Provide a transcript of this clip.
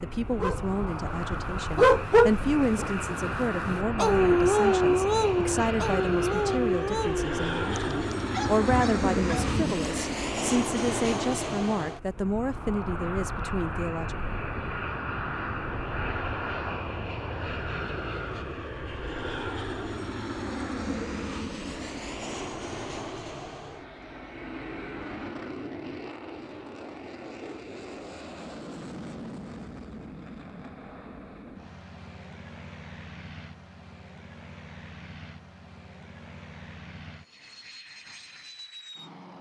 The people were thrown into agitation, and few instances occurred of more violent dissensions, excited by the most material differences in religion, or rather by the most frivolous, since it is a just remark that the more affinity there is between theological